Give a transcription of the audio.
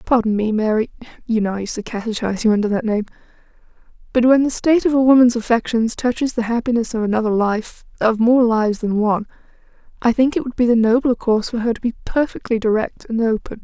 Pardon me, Mary, you know I used to catechize you under that name. But when the state of a woman's affections touches the happiness of another life, of more lives than one, I think it would be the nobler course for her to be perfectly direct and open.